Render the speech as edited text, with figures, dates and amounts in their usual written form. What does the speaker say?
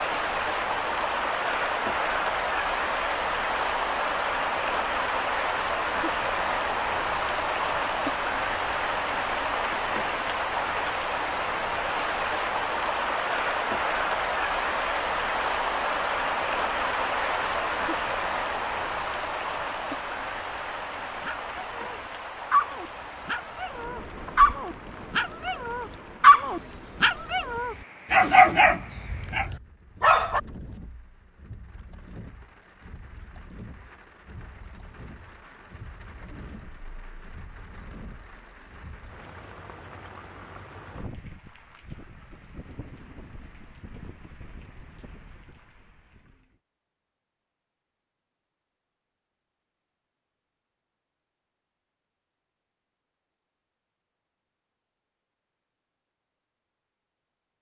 (no speech)